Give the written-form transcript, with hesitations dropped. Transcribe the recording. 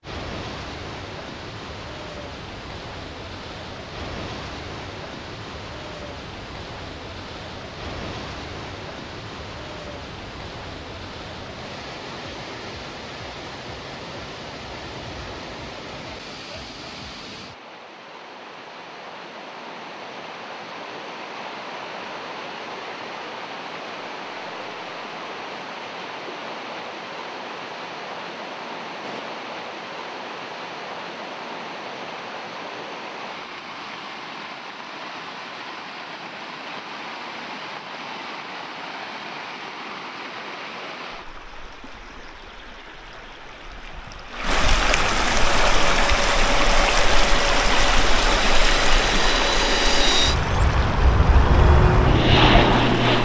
(no speech)